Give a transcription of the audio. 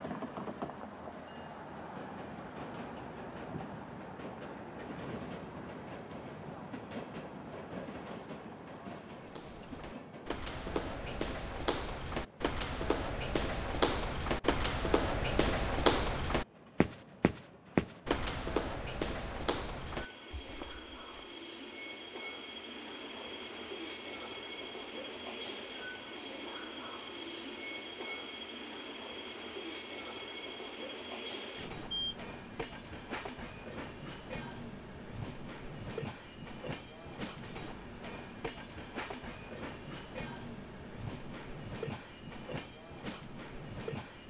(no speech)